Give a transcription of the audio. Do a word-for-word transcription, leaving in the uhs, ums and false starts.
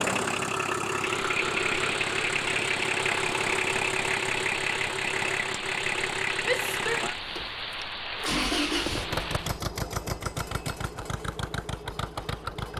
(no speech)